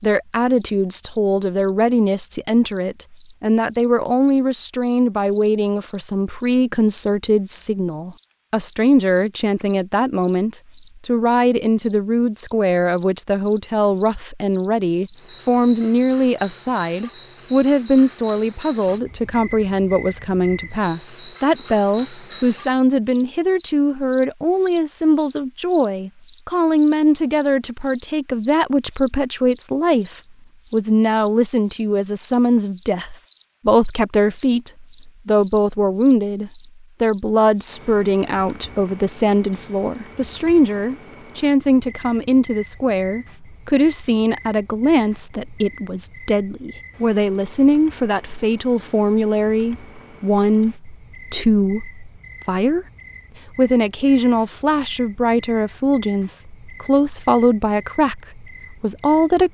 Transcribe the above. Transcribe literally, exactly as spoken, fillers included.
Their attitudes told of their readiness to enter it, and that they were only restrained by waiting for some pre-concerted signal. A stranger, chancing at that moment to ride into the rude square of which the Hotel Rough and Ready formed nearly a side, would have been sorely puzzled to comprehend what was coming to pass. That bell, whose sounds had been hitherto heard only as symbols of joy, calling men together to partake of that which perpetuates life, was now listened to as a summons of death. Both kept their feet, though both were wounded, their blood spurting out over the sanded floor. The stranger, chancing to come into the square, could have seen at a glance that it was deadly. Were they listening for that fatal formulary, one, two, fire? With an occasional flash of brighter effulgence, close followed by a crack, was all that